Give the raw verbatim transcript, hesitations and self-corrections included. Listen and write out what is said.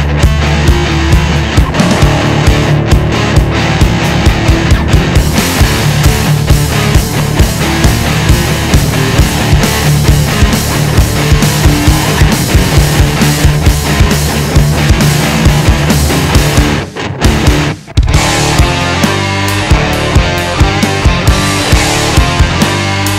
(no speech)